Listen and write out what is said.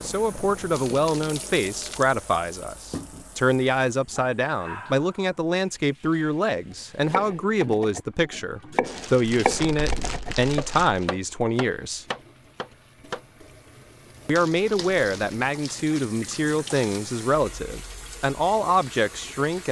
So a portrait of a well-known face gratifies us. Turn the eyes upside down by looking at the landscape through your legs, and how agreeable is the picture, though you have seen it any time these 20 years. We are made aware that magnitude of material things is relative, and all objects shrink